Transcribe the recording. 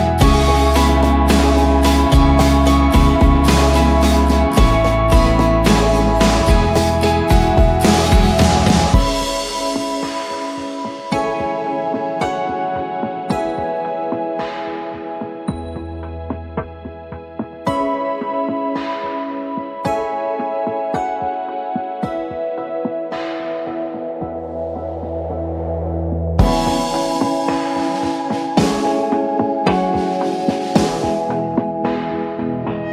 (no speech)